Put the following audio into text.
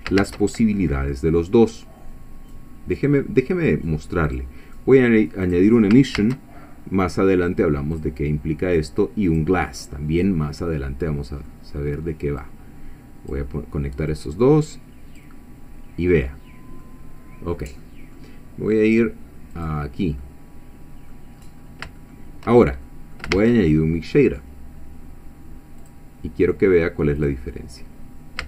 las posibilidades de los dos. Déjeme mostrarle. Voy a añadir un emission. Más adelante hablamos de qué implica esto, y un glass. También más adelante vamos a saber de qué va. Voy a conectar estos dos y vea. Ok. Voy a ir aquí. Ahora voy a añadir un mix shader y quiero que vea cuál es la diferencia.